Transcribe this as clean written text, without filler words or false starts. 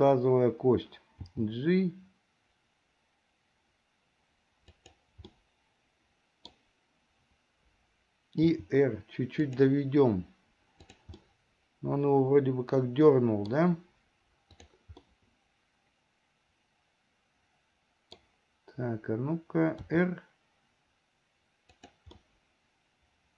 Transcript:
тазовая кость G. И R. Чуть-чуть доведем. Он его вроде бы как дернул, да? Так, а ну-ка, R.